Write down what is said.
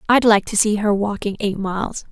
I'd like to see her walking 8 miles.